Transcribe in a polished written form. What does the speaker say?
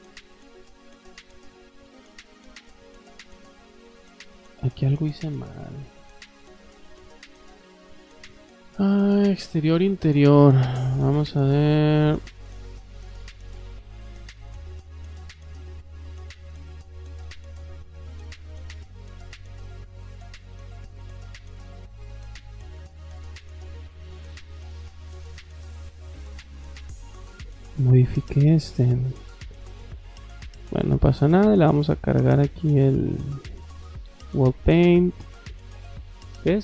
Aquí algo hice mal. Ah, exterior, interior. Vamos a ver. Modifique este. Bueno, no pasa nada. Le vamos a cargar aquí el wall paint. ¿Qué es?